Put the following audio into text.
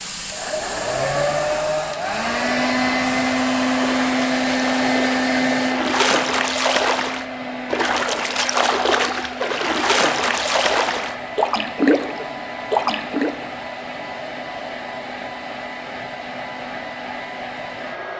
(no speech)